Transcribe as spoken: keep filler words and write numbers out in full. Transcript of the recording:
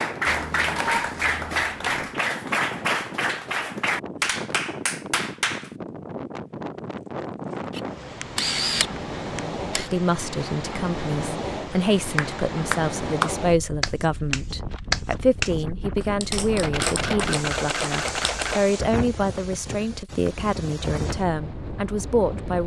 They mustered into companies and hastened to put themselves at the disposal of the government. At fifteen, he began to weary of the tedium of Luckenough, hurried only by the restraint of the academy during term, and was bought by